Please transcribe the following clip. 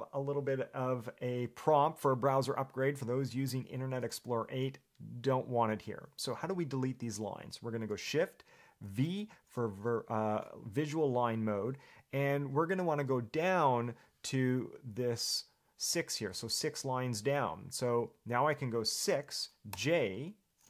a little bit of a prompt for a browser upgrade for those using Internet Explorer 8. Don't want it here. So how do we delete these lines? We're going to go Shift V for visual line mode, and we're going to want to go down to this 6 here, so 6 lines down. So now I can go 6J,